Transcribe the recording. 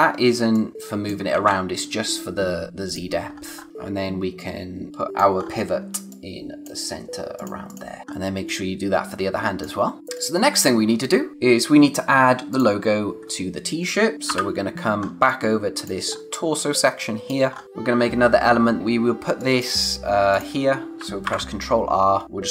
That isn't for moving it around, it's just for the Z depth. And then we can put our pivot in the center around there. And then make sure you do that for the other hand as well. So the next thing we need to do is we need to add the logo to the t-shirt. So we're gonna come back over to this torso section here. We're gonna make another element. We will put this here. So we'll press Ctrl R. We'll just